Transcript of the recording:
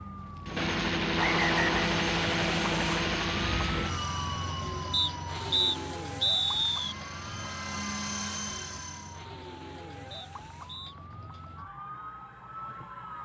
(no speech)